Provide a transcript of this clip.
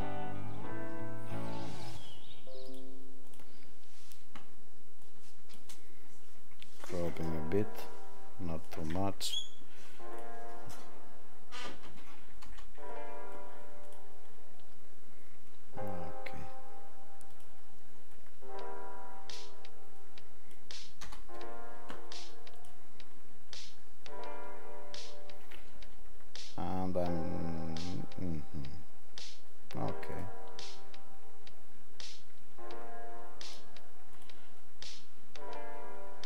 Cropping a bit, not too much. Okay. And then okay.